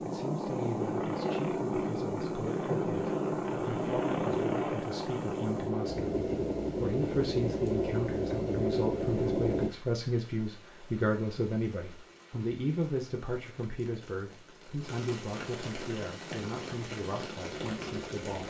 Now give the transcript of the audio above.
It seems to me that it was chiefly because of his political faith that he fought with Oswald and to speak of going to Moscow, for he foresees the encounters that would result from his way of expressing his views regardless of anybody. On the eve of his departure from Petersburg, Prince Andrew brought with him Pierre, who had not come to the Rostóvs once since the ball.